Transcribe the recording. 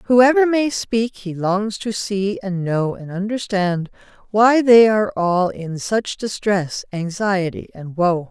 Whoever may speak, he longs to see and know and understand why they are all in such distress, anxiety, and woe.